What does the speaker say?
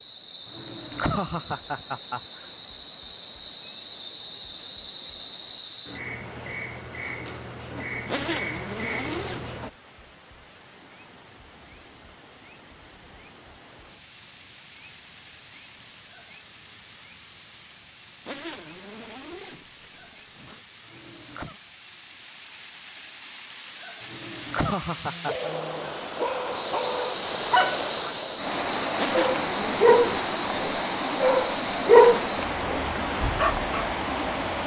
(no speech)